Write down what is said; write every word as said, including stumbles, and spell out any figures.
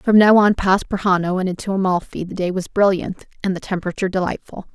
From now on past Prahano and into Amalfi, the day was brilliant and the temperature delightful.